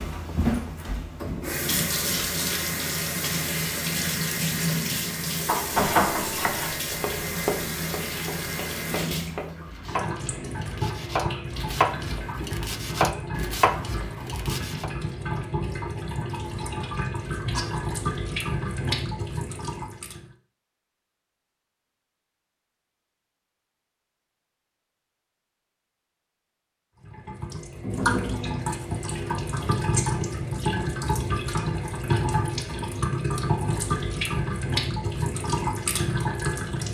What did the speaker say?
(no speech)